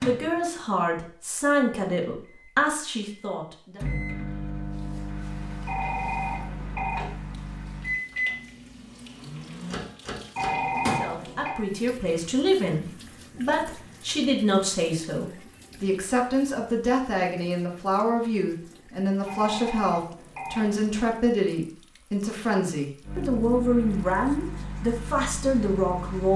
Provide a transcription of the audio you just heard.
The girl's heart sank a little as she thought that... a prettier place to live in, but she did not say so. The acceptance of the death agony in the flower of youth and in the flush of health turns intrepidity into frenzy. The wolverine ran, the faster the rock rolled.